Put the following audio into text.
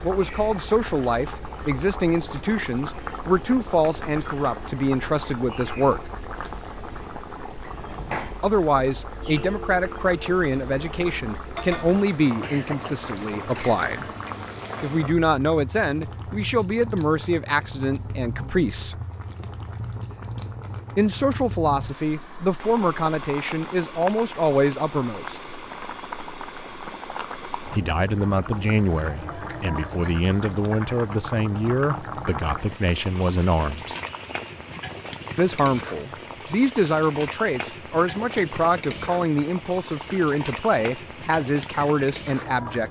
What was called social life, existing institutions, were too false and corrupt to be entrusted with this work. Otherwise, a democratic criterion of education can only be inconsistently applied. If we do not know its end, we shall be at the mercy of accident and caprice. In social philosophy, the former connotation is almost always uppermost. He died in the month of January, and before the end of the winter of the same year, the Gothic nation was in arms. It is harmful. These desirable traits are as much a product of calling the impulse of fear into play as is cowardice and abject